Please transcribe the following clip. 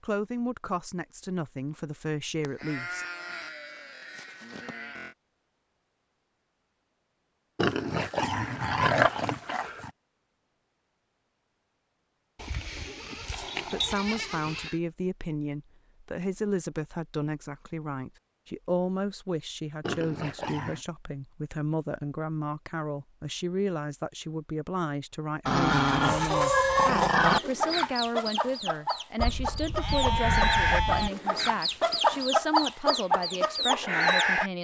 Clothing would cost next to nothing for the first year at least. But Sam was found to be of the opinion that his Elizabeth had done exactly right. She almost wished she had chosen to do her shopping with her mother and Grandma Carol, as she realised that she would be obliged to write home. Priscilla Gower went with her, and as she stood before the dressing table buttoning her sack, she was somewhat puzzled by the expression on her companion's